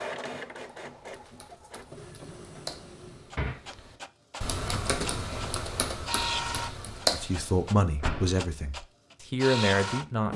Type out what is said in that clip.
You thought money was everything. Here and there, I do not